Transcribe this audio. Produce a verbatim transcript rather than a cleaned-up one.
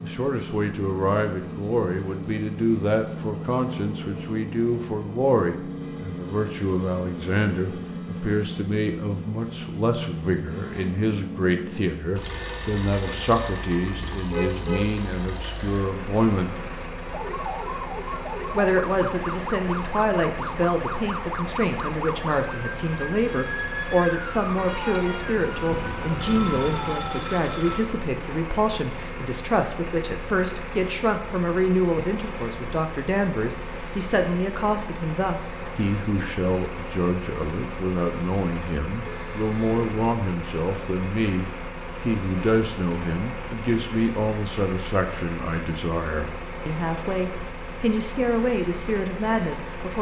The shortest way to arrive at glory would be to do that for conscience which we do for glory, and the virtue of Alexander appears to me of much less vigor in his great theatre than that of Socrates in his mean and obscure employment. Whether it was that the descending twilight dispelled the painful constraint under which Marston had seemed to labor, or that some more purely spiritual and genial influence had gradually dissipated the repulsion and distrust with which at first he had shrunk from a renewal of intercourse with Doctor Danvers, he suddenly accosted him thus. He who shall judge of it without knowing him will more wrong himself than me. He who does know him gives me all the satisfaction I desire. Halfway, can you scare away the spirit of madness before